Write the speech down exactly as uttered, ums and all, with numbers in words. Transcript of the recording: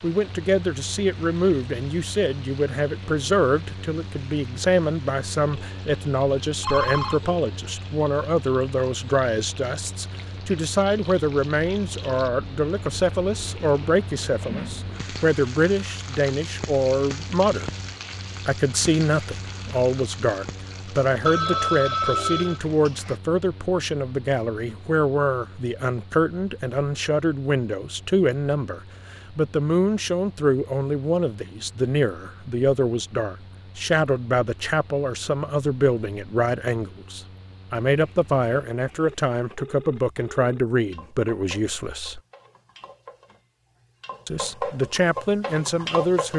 We went together to see it removed, and you said you would have it preserved till it could be examined by some ethnologist or anthropologist, one or other of those dryasdusts, to decide whether remains are dolichocephalus or brachycephalus, whether British, Danish, or modern. I could see nothing. All was dark, but I heard the tread proceeding towards the further portion of the gallery where were the uncurtained and unshuttered windows, two in number. But the moon shone through only one of these, the nearer. The other was dark, shadowed by the chapel or some other building at right angles. I made up the fire, and after a time took up a book and tried to read, but it was useless. The chaplain and some others who